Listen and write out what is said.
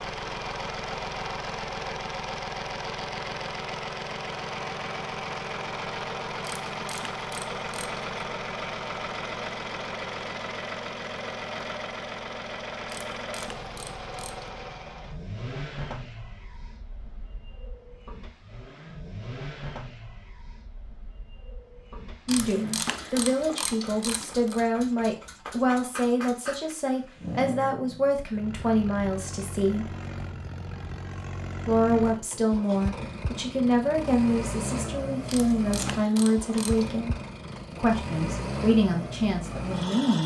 The village people who stood round might well say that such a sight as that was worth coming 20 miles to see. Flora wept still more, but she could never again lose the sisterly feeling those kind words had awakened. Questions, waiting on the chance that Lorraine